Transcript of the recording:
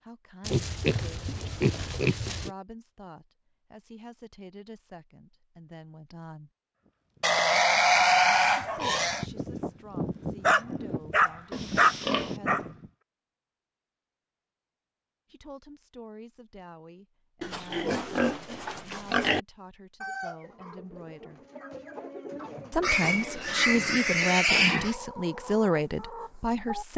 How kind he is, Robin thought, as he hesitated a second, and then went on. She's as strong as a young doe found in the woods by a peasant. He told him stories of Dowie and how he had taught her to sew and embroider. Sometimes she was even rather indecently exhilarated by her